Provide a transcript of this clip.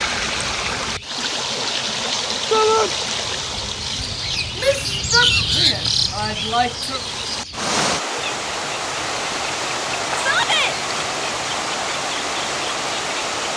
Mr. Penis, I'd like to... Stop it!